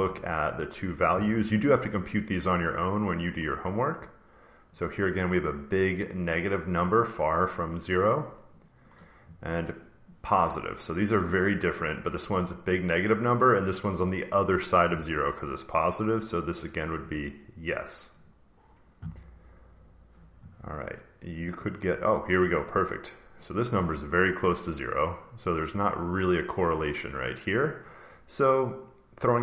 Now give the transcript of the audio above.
look at the two values. You do have to compute these on your own when you do your homework. So here again, we have a big negative number far from 0 and positive. So these are very different, but this one's a big negative number and this one's on the other side of 0 because it's positive. So this again would be yes. All right, you could get, oh, here we go, perfect. So this number is very close to 0. So there's not really a correlation right here. So throwing